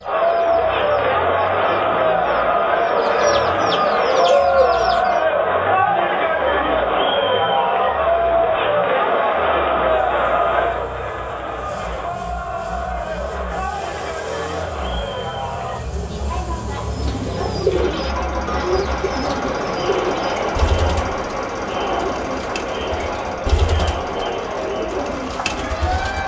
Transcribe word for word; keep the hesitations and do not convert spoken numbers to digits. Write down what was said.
(no speech)